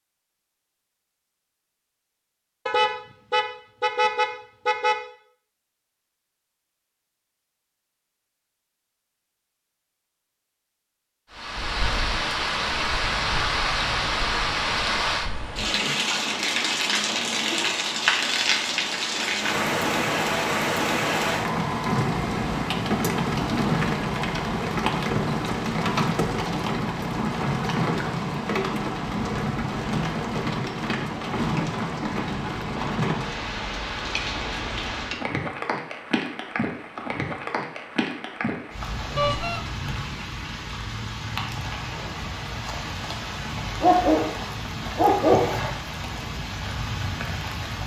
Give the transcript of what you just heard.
(no speech)